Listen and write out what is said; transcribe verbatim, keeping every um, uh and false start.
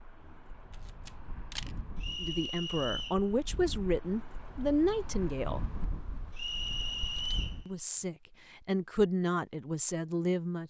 to the emperor, on which was written, "The Nightingale was sick, and could not, it was said, live much